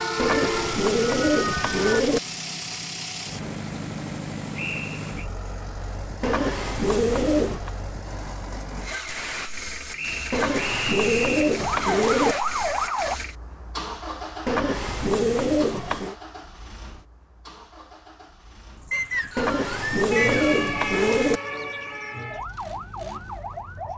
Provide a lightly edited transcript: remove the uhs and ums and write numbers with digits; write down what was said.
(no speech)